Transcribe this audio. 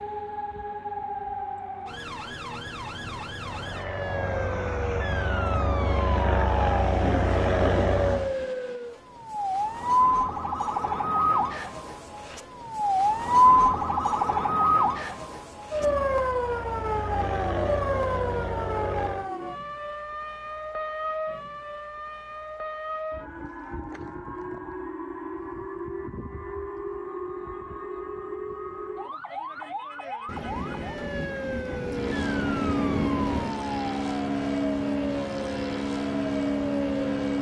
(no speech)